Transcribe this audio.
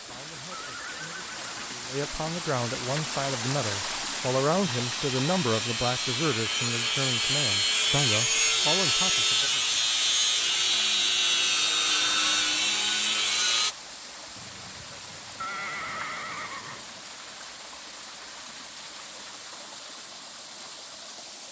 lay upon the ground at one side of the meadow, while around him stood a number of the black deserters from the German command. Sangha, all unconscious of what was